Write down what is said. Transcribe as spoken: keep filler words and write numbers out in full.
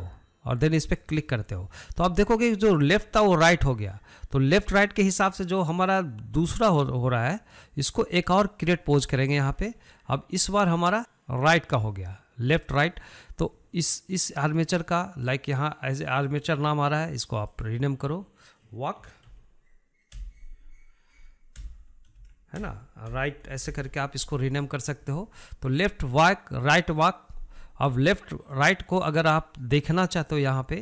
और देन इस पर क्लिक करते हो तो आप देखोगे जो लेफ्ट था वो राइट हो गया। तो लेफ्ट राइट के हिसाब से जो हमारा दूसरा हो, हो रहा है इसको एक और क्रिएट पोज करेंगे यहाँ पे। अब इस बार हमारा राइट का हो गया, लेफ्ट राइट। तो इस इस आर्मेचर का लाइक यहाँ एज ए आर्मेचर नाम आ रहा है, इसको आप रीनेम करो वॉक, है ना, राइट ऐसे करके आप इसको रीनेम कर सकते हो। तो लेफ्ट वॉक, राइट वॉक। अब लेफ्ट राइट को अगर आप देखना चाहते हो यहाँ पे